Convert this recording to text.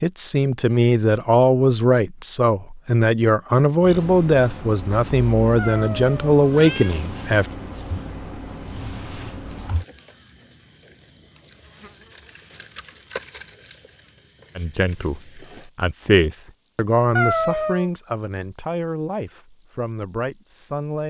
It seemed to me that all was right so, and that your unavoidable death was nothing more than a gentle awakening after and gentle and faith gone the sufferings of an entire life from the bright sunlight